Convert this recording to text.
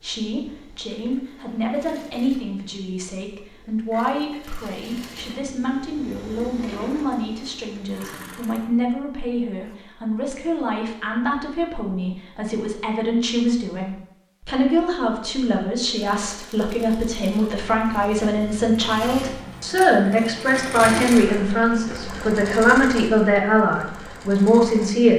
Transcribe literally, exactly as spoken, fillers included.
She, Jane, had never done anything for Julie's sake, and why, pray, should this mountain girl loan her own money to strangers who might never repay her, and risk her life and that of her pony, as it was evident she was doing? Can a girl have two lovers? She asked, looking up at him with the frank eyes of an innocent child. Concern expressed by Henry and Francis for the calamity of their ally was more sincere